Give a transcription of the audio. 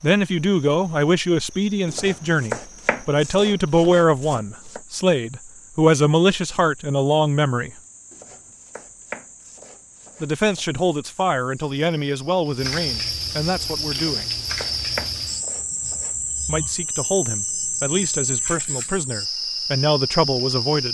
Then if you do go, I wish you a speedy and safe journey, but I tell you to beware of one, Slade, who has a malicious heart and a long memory. The defense should hold its fire until the enemy is well within range, and that's what we're doing. Might seek to hold him, at least as his personal prisoner, and now the trouble was avoided.